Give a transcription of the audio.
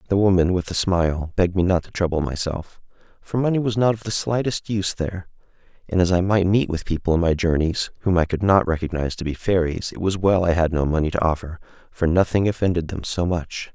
The woman, with a smile, begged me not to trouble myself, for money was not of the slightest use there, and as I might meet with people in my journeys whom I could not recognize to be fairies, it was well I had no money to offer, for nothing offended them so much.